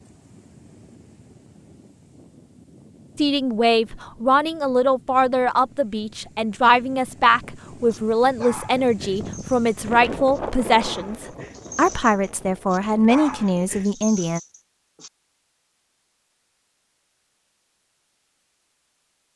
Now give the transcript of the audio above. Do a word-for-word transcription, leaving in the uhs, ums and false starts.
Receding wave running a little farther up the beach and driving us back with relentless energy from its rightful possessions. Our pirates, therefore, had many canoes of the Indians.